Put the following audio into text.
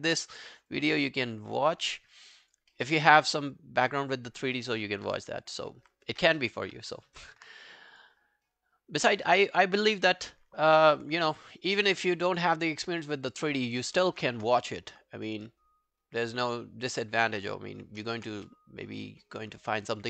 this video, you can watch. If you have some background with the 3D, so you can watch that. So it can be for you. So besides, I believe that even if you don't have the experience with the 3D, you still can watch it. I mean, there's no disadvantage. I mean, you're going to find something